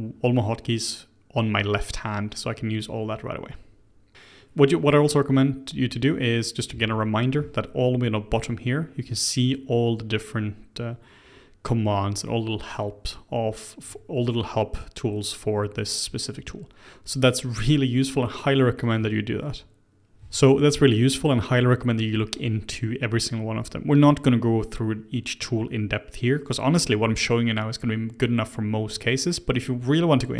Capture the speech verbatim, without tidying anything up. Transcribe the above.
all my hotkeys on my left hand, so I can use all that right away. What, you, what I also recommend you to do is just to get a reminder that all the way on the bottom here, you can see all the different uh, commands and all little help of all little help tools for this specific tool. So that's really useful. I highly recommend that you do that. So that's really useful and highly recommend that you look into every single one of them. We're not going to go through each tool in depth here because honestly what I'm showing you now is going to be good enough for most cases. But if you really want to go